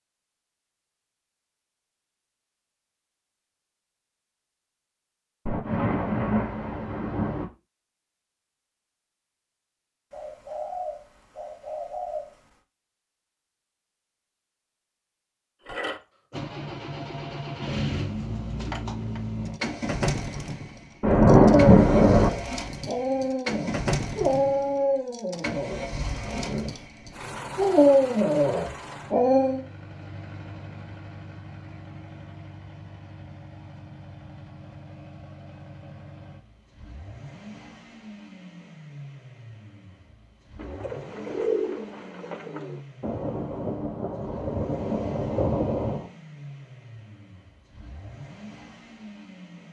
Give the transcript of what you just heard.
(no speech)